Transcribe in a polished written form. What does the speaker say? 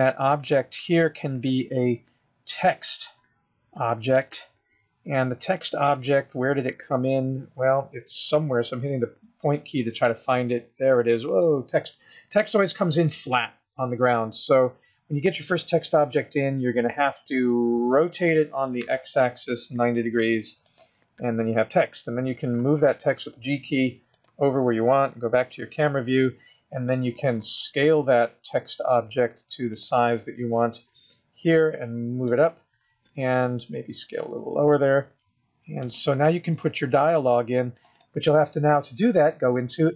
That object here can be a text object. And the text object, where did it come in? Well, it's somewhere, so I'm hitting the point key to try to find it. There it is. Whoa, text. Text always comes in flat on the ground. So when you get your first text object in, you're going to have to rotate it on the x-axis 90 degrees, and then you have text. And then you can move that text with the G key over where you want, go back to your camera view, and then you can scale that text object to the size that you want here and move it up, and maybe scale a little lower there. And so now you can put your dialogue in, but you'll have to now, to do that, go into